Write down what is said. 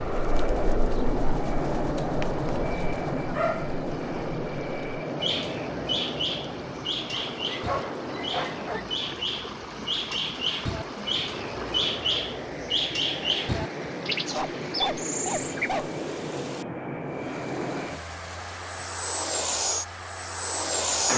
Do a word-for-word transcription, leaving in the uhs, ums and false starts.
(no speech)